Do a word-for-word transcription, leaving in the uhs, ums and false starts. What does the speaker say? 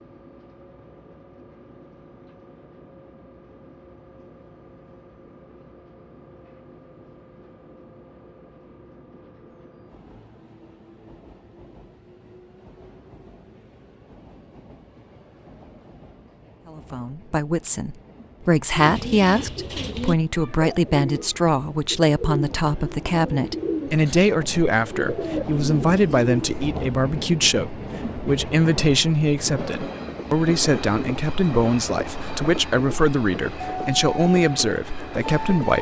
Telephone by Whitson. Greg's hat? He asked, pointing to a brightly banded straw which lay upon the top of the cabinet. In a day or two after, he was invited by them to eat a barbecued show, which invitation he accepted. Already set down in Captain Bowen's life, to which I refer the reader, and shall only observe that Captain White